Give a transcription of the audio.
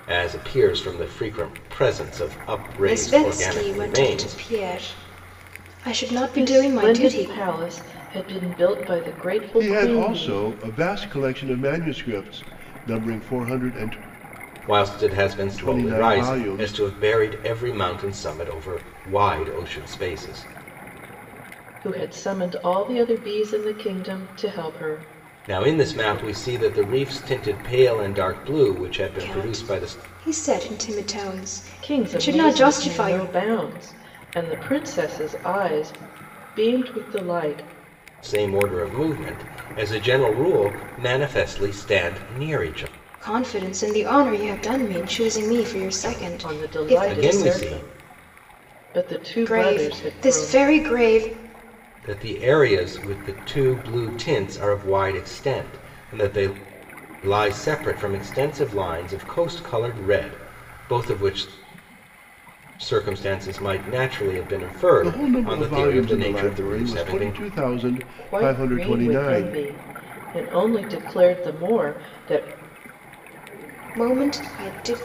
as appears from the frequent presence of upraised organic remains. I should not be doing my duty. This palace had been built by the grateful Queen. He had also a vast collection of manuscripts, numbering 400 whilst it has been slowly rising, volumes, as to have buried every mountain summit over wide ocean spaces. Who had summoned all the other bees in the kingdom to help her. Now in this map we see that the reefs tinted pale and dark blue, which had been produced by the... He said in timid tones, Kings should not justify your bounds, and the princess's eyes beamed with delight. Same order of movement, as a general rule, manifestly stand near each other. Confidence in the honor you have done me in choosing me for your second. On the delight again we see. But the two brothers had this very grave... that the areas with the two blue tints are of wide extent, and that they lie separate from extensive lines of coast-colored red, both of which circumstances might naturally have been inferred on the theory of the nature of the reefs having been 22,529, and only declared the more that moment I did